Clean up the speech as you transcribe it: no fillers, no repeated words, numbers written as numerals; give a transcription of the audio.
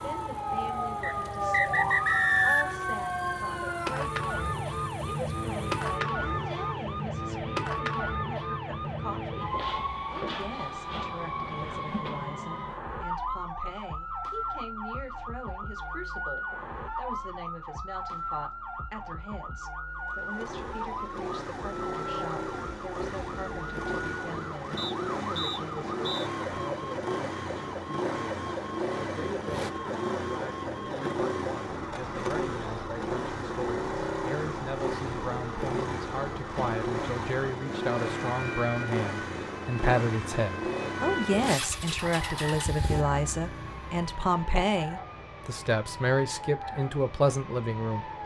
Then the family went to sleep, all sad and rather frightened. It was growing dark, and Mrs. Peter hadn't had her cup of coffee. "Oh, yes," interrupted Elizabeth Eliza. "And Pompey, he came near throwing his crucible, that was the name of his melting pot, at their heads. But when Mr. Peter could reach the carpenter's shop, there was no carpenter to be found there, for the day was Harry's Neville's brown pony was hard to quiet until Jerry reached out a strong brown hand and patted its head. "Oh, yes," interrupted Elizabeth Eliza. "And Pompey." The steps, Mary skipped into a pleasant living room,